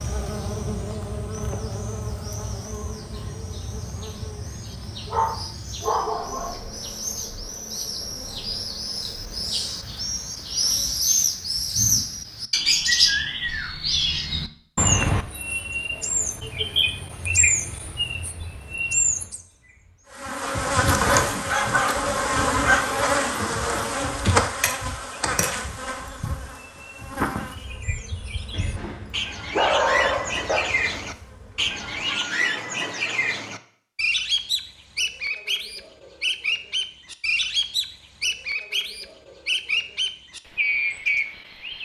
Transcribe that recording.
(no speech)